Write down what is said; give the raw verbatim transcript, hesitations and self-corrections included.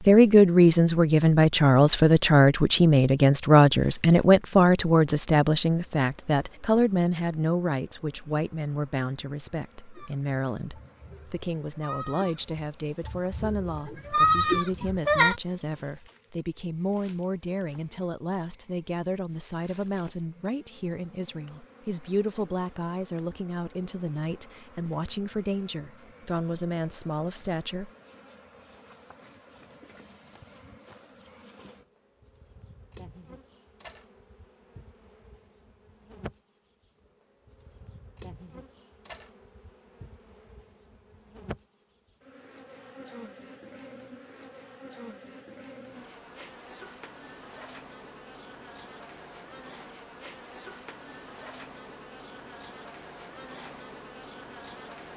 Very good reasons were given by Charles for the charge which he made against Rogers, and it went far towards establishing the fact that colored men had no rights which white men were bound to respect in Maryland. The king was now obliged to have David for a son-in-law, but he hated him as much as ever. They became more and more daring until at last they gathered on the side of a mountain right here in Israel. His beautiful black eyes are looking out into the night and watching for danger. John was a man small of stature,